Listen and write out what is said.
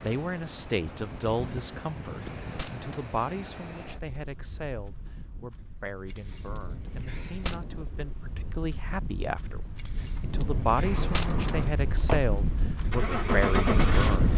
They were in a state of dull discomfort until the bodies from which they had exhaled were buried and burned, and they seemed not to have been particularly happy afterward.